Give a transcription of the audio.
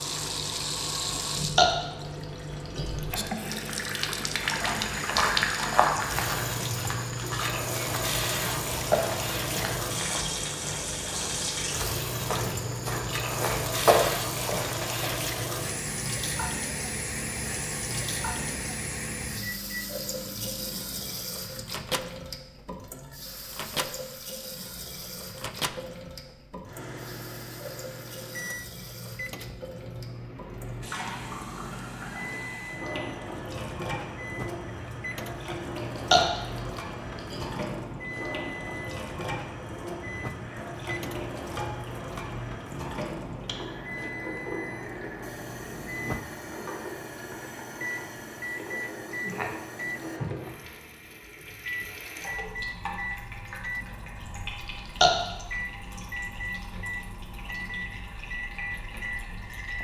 (no speech)